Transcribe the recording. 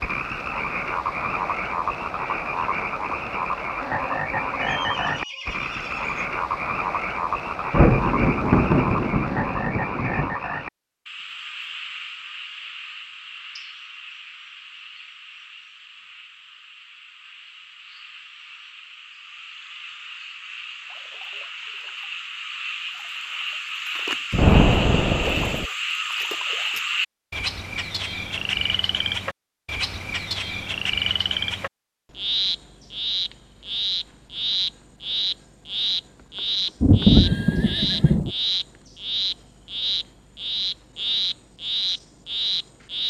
(no speech)